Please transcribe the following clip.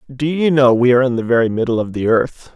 Do you know we are in the very middle of the Earth?